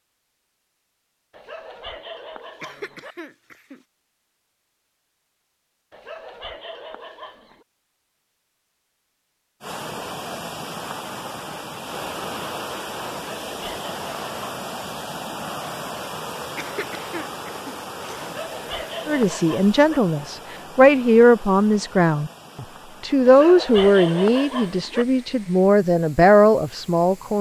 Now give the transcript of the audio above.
Courtesy and gentleness, right here upon this ground. To those who were in need, he distributed more than a barrel of small corn.